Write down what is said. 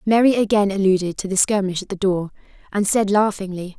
Mary again alluded to the skirmish at the door, and said laughingly,